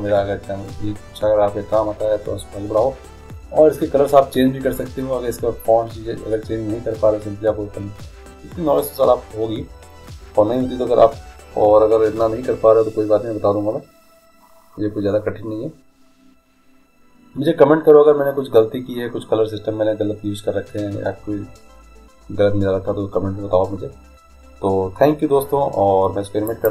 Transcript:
आ गया ये कुछ अगर आपके काम आता है तो उसमें बढ़ाओ। और इसके कलर्स आप चेंज भी कर सकते हो। अगर इसका फॉन्ट चीज़ें अगर चेंज नहीं कर पा रहे सिंपली आप ओपन, इतनी नॉलेज तो सर आप होगी और नहीं होती तो अगर आप और अगर इतना नहीं कर पा रहे तो कोई बात नहीं, बता दूंगा मैं, ये कोई ज़्यादा कठिन नहीं है। मुझे कमेंट करो अगर मैंने कुछ गलती की है, कुछ कलर सिस्टम मैंने गलत यूज़ कर रखे हैं या कोई गलत मिला रखा तो कमेंट में बताओ मुझे। तो थैंक यू दोस्तों, और मैं एक्सपेरिमेंट